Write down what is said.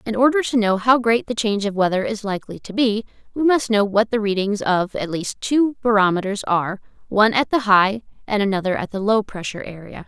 In order to know how great the change of weather is likely to be, we must know what the readings of at least 2 barometers are, one at the high and another at the low pressure area.